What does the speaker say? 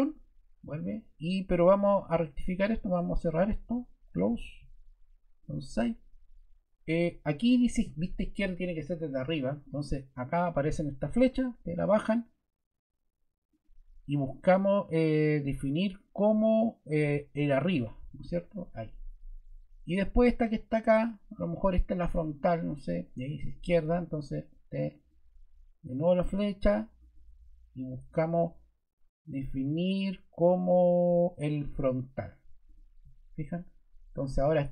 vuelve, pero vamos a rectificar esto, vamos a cerrar esto, close, save. Aquí dice vista izquierda tiene que ser desde arriba, entonces acá aparecen estas flechas, te la bajan y buscamos definir como el arriba, ¿no es cierto? Ahí. Y después esta que está acá, a lo mejor esta es la frontal, no sé, y ahí es izquierda, entonces de nuevo la flecha y buscamos definir como el frontal. ¿Fijan? Entonces ahora